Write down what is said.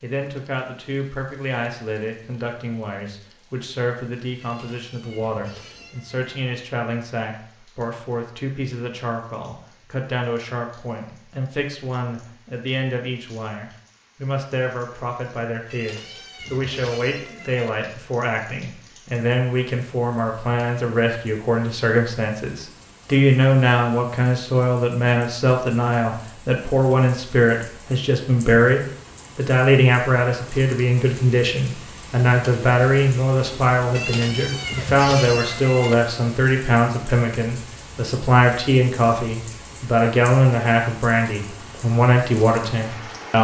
He then took out the two perfectly isolated conducting wires, which served for the decomposition of the water, and searching in his traveling sack, brought forth 2 pieces of charcoal, cut down to a sharp point, and fixed one at the end of each wire. We must therefore profit by their fears, for we shall await daylight before acting, and then we can form our plans of rescue according to circumstances. Do you know now what kind of soil that man of self-denial, that poor one in spirit, has just been buried? The dilating apparatus appeared to be in good condition, and neither the battery nor the spiral had been injured. We found that there were still left some 30 pounds of pemmican, a supply of tea and coffee, about 1.5 gallons of brandy, and 1 empty water tank.